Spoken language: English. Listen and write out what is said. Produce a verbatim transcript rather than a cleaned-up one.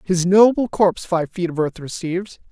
his noble corpse five feet of earth receives,